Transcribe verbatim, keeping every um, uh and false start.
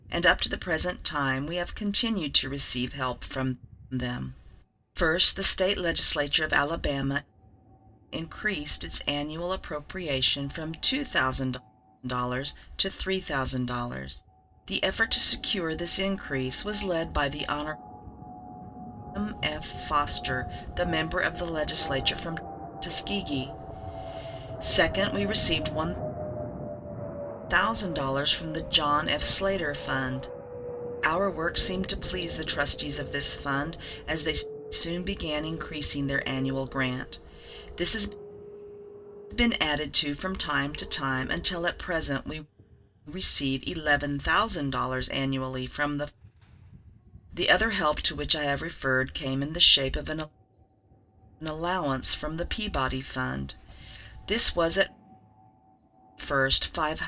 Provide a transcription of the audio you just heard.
and up to the present time we have continued to receive help from them. First, the state legislature of Alabama increased its annual appropriation from two thousand dollars to three thousand dollars. The effort to secure this increase was led by the Honorable M F Foster, the member of the legislature from Tuskegee. Second, we received one thousand dollars from the John F. Slater Fund. Our work seemed to please the trustees of this fund, as they soon began increasing their annual grant. This has been added to from time to time until at present we receive eleven thousand dollars annually from the The other help to which I have referred came in the shape of an, an allowance from the Peabody Fund. This was at first five